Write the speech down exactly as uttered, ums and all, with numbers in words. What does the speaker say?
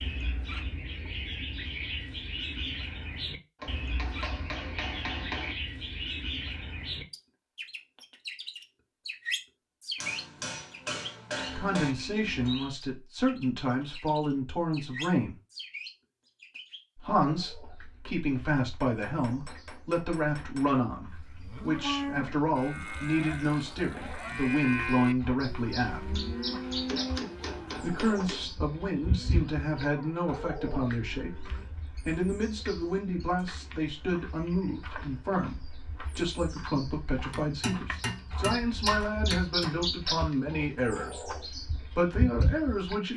Condensation must at certain times fall in torrents of rain. Hans, keeping fast by the helm, let the raft run on, which, after all, needed no steering, the wind blowing directly aft. The currents of wind seemed to have had no effect upon their shape, and in the midst of the windy blasts they stood unmoved and firm, just like a clump of petrified cedars. Science, my lad, has been built upon many errors, but they are errors which